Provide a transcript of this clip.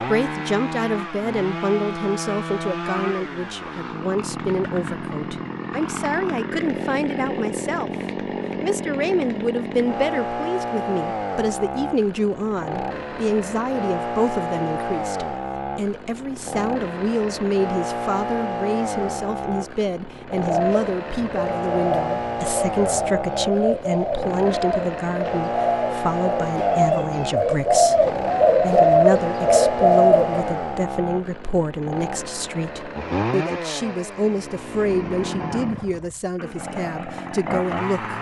Braith jumped out of bed and bundled himself into a garment which had once been an overcoat. "I'm sorry I couldn't find it out myself. Mr. Raymond would have been better pleased with me." But as the evening drew on, the anxiety of both of them increased, and every sound of wheels made his father raise himself in his bed and his mother peep out of the window. A second struck a chimney and plunged into the garden, followed by an avalanche of bricks. And another exploded with a deafening report in the next street, so that she was almost afraid when she did hear the sound of his cab to go and look.